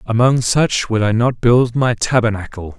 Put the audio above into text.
Among such will I not build my tabernacle.